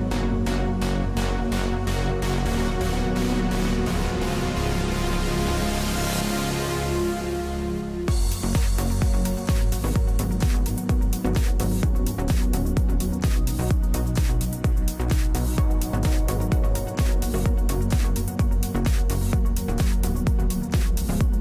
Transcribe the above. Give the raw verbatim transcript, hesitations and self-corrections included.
(no speech)